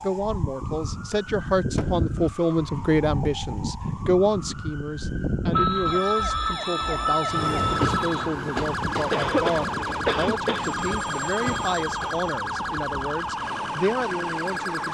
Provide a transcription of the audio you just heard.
Go on, mortals, set your hearts upon the fulfillment of great ambitions. Go on, schemers, and in your wills, control for 1,000 years the disposal of the wealth brought by God. I will take the king to the very highest honors. In other words, they are the only ones who